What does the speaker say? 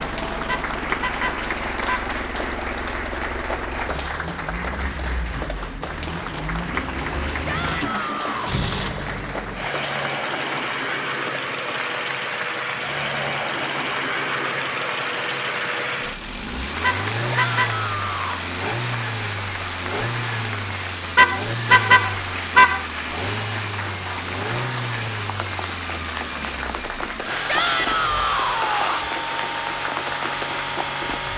(no speech)